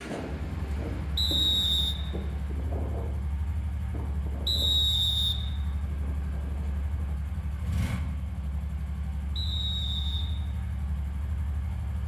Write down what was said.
(no speech)